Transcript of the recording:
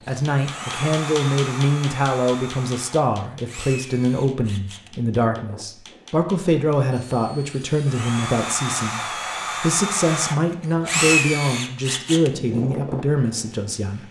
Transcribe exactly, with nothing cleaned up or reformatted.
At night, a candle made of neem tallow becomes a star if placed in an opening in the darkness. Barkilphedro had a thought which returned to him without ceasing. His success might not go beyond just irritating the epidermis of Josiana.